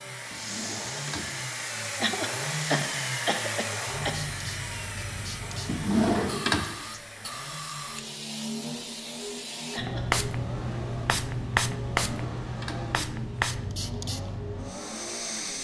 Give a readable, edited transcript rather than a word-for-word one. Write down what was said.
(no speech)